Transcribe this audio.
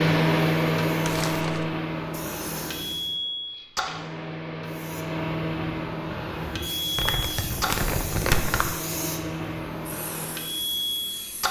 (no speech)